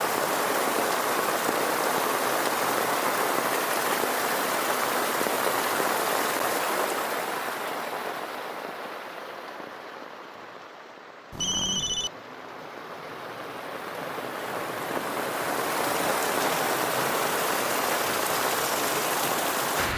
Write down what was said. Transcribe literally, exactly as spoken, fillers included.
(no speech)